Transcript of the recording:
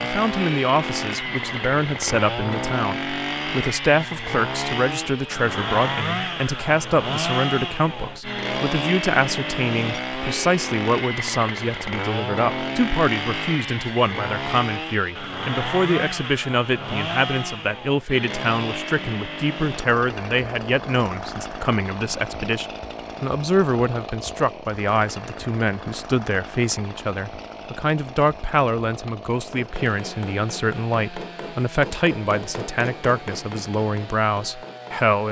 found him in the offices which the Baron had set up in the town, with a staff of clerks to register the treasure brought in, and to cast up the surrendered account books, with a view to ascertaining precisely what were the sums yet to be delivered up. Two parties were fused into one by their common fury, and before the exhibition of it the inhabitants of that ill-fated town were stricken with deeper terror than they had yet known since the coming of this expedition. An observer would have been struck by the eyes of the two men who stood there facing each other. A kind of dark pallor lent him a ghostly appearance in the uncertain light, an effect heightened by the satanic darkness of his lowering brows. "Hell